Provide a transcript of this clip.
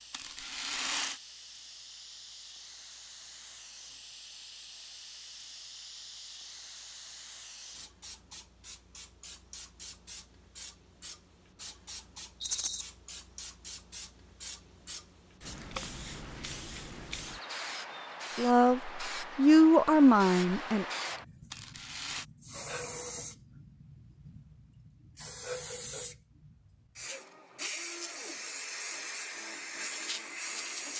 Love, you are mine, and